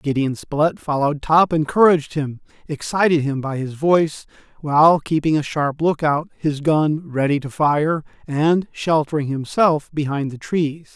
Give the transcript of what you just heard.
Gideon Spilett followed Top, encouraged him, excited him by his voice, while keeping a sharp lookout, his gun ready to fire, and sheltering himself behind the trees.